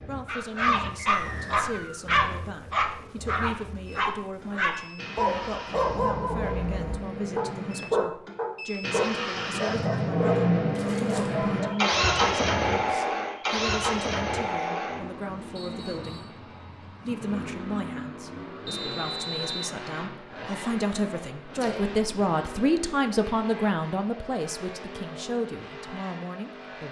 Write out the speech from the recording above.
Ralph was unusually silent and serious on the way back. He took leave of me at the door of my lodging, then abruptly, without referring again to our visit to the hospital. During this interval, I saw little of my brother, who was prepared to move to his own house. He led us into an empty room on the ground floor of the building. "Leave the matter in my hands," whispered Ralph to me as we sat down. "I'll find out everything. Strike with this rod 3 times upon the ground on the place which the king showed you, and tomorrow morning the